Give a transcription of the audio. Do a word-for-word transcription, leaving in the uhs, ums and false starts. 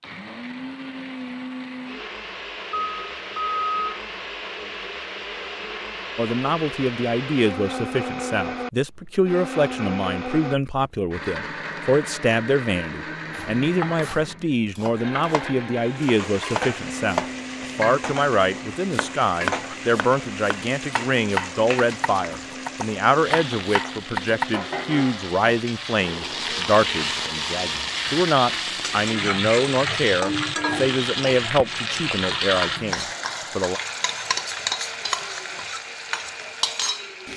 Or the novelty of the ideas was sufficient salve. This peculiar reflection of mine proved unpopular with them, for it stabbed their vanity, and neither my prestige nor the novelty of the ideas was sufficient salve. Far to my right, within the sky, there burnt a gigantic ring of dull red fire, from the outer edge of which were projected huge writhing flames, darted and jagged. Who or not, I neither know nor care, save as it may have helped to cheapen it ere I came. For the